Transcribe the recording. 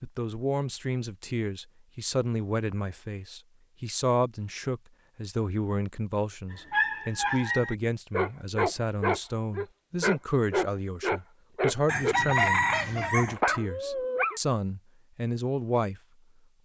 With those warm streams of tears he suddenly wetted my face. He sobbed and shook as though he were in convulsions, and squeezed up against me as I sat on the stone. This encouraged Alyosha, whose heart was trembling on the verge of tears. Son and his old wife